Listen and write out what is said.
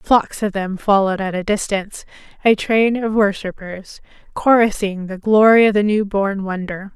Flocks of them followed at a distance, a train of worshippers, chorusing the glory of the newborn wonder.